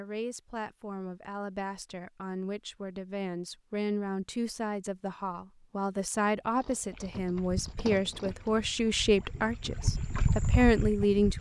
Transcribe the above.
A raised platform of alabaster on which were divans ran round 2 sides of the hall, while the side opposite to him was pierced with horseshoe-shaped arches, apparently leading to